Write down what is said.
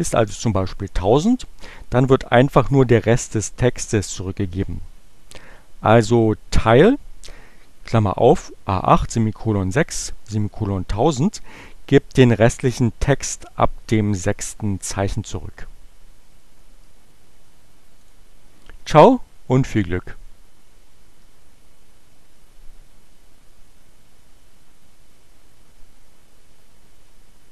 ist also zum Beispiel 1000, dann wird einfach nur der Rest des Textes zurückgegeben. Also Teil, Klammer auf, A8, Semikolon 6, Semikolon 1000, gibt den restlichen Text ab dem 6. Zeichen zurück. Ciao und viel Glück!